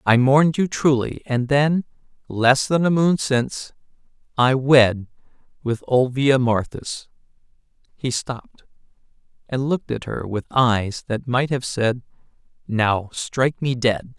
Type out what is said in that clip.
I mourned you truly, and then, less than a moon since, I wed with Olvia Marthis." He stopped, and looked at her with eyes that might have said, "Now strike me dead."